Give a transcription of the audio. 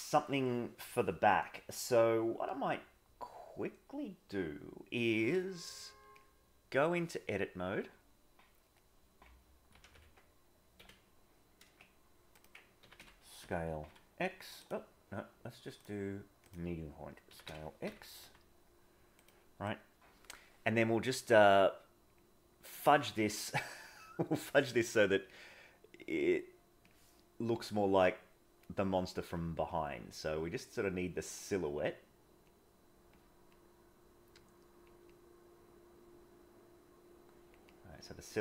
something for the back. So what I might quickly do is go into edit mode. Scale X. Oh, no, let's just do medium point. Scale X. Right. And then we'll just fudge this. We'll fudge this so that it looks more like the monster from behind. So we just sort of need the silhouette. All right, so the silhouette.